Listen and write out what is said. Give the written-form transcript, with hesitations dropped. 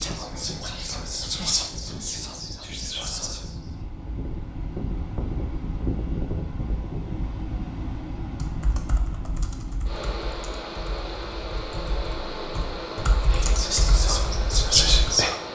(no speech)